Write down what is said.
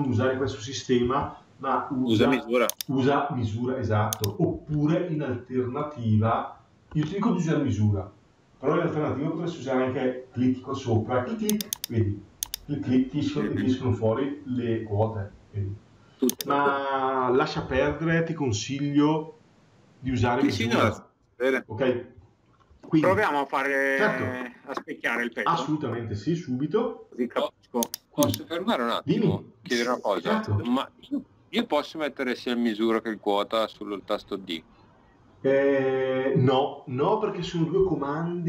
usare questo sistema, ma usa misura, esatto. Oppure in alternativa, io ti dico di usare misura, però in alternativa potresti usare anche clic qua sopra, clic, vedi, clic ti escono fuori le quote, vedi. Ma lascia perdere, ti consiglio di usare misura. Ok? Quindi, proviamo a fare a specchiare il pezzo. Assolutamente sì, subito. Posso fermare un attimo? Chiedere una cosa. Esatto. Ma io posso mettere sia il misura che il quota sul tasto D? No, perché sono due comandi